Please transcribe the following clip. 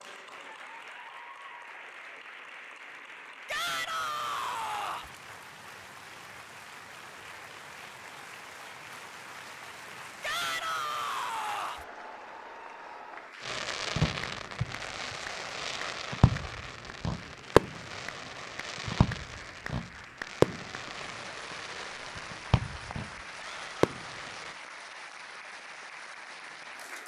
(no speech)